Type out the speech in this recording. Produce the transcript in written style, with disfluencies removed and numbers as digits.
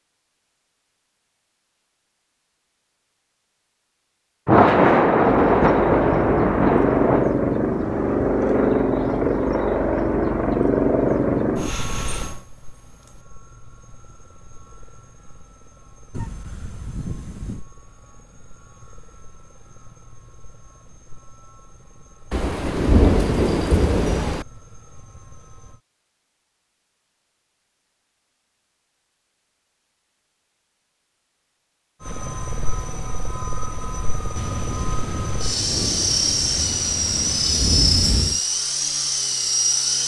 (no speech)